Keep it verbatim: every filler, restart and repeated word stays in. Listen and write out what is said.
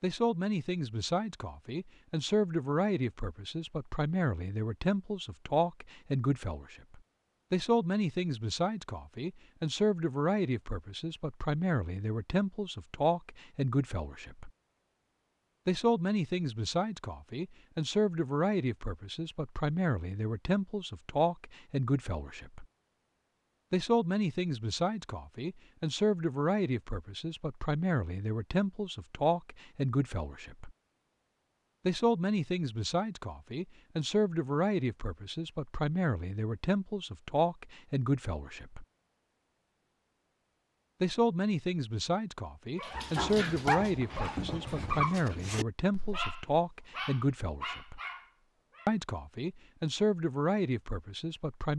They sold many things besides coffee, and served a variety of purposes, but primarily they were temples of talk and good fellowship. They sold many things besides coffee, and served a variety of purposes, but primarily they were temples of talk and good fellowship. They sold many things besides coffee, and served a variety of purposes, but primarily they were temples of talk and good fellowship. They sold many things besides coffee, and served a variety of purposes, but primarily they were temples of talk and good fellowship. They sold many things besides coffee, and served a variety of purposes, but primarily they were temples of talk and good fellowship. They sold many things besides coffee, and served a variety of purposes, but primarily they were temples of talk and good fellowship. Besides coffee, and served a variety of purposes, but primarily